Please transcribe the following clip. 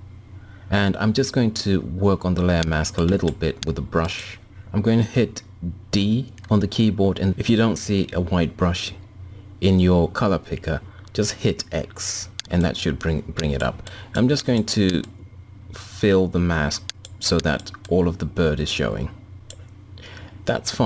And I'm just going to work on the layer mask a little bit with the brush. I'm going to hit D on the keyboard, and if you don't see a white brush in your color picker, just hit X and that should bring it up. I'm just going to fill the mask so that all of the bird is showing. That's fine.